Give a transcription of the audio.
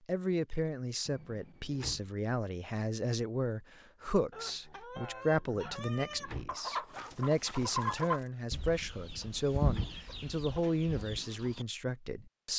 Every apparently separate piece of reality has, as it were, hooks, which grapple it to the next piece. The next piece, in turn, has fresh hooks, and so on, until the whole universe is reconstructed.